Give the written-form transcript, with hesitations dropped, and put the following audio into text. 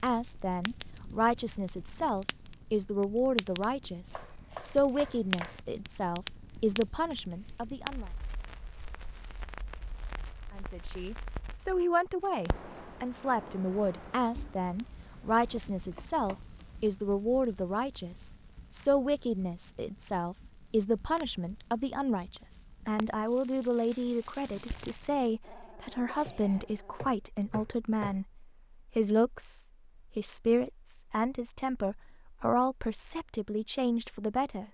As, then, righteousness itself is the reward of the righteous, so wickedness itself is the punishment of the unrighteous. Said she. So he went away and slept in the wood. As, then, righteousness itself is the reward of the righteous, so wickedness itself is the punishment of the unrighteous. And I will do the lady the credit to say that her husband is quite an altered man. His looks, his spirits, and his temper are all perceptibly changed for the better